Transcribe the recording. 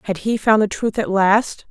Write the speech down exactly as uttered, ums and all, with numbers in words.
Had he found the truth at last?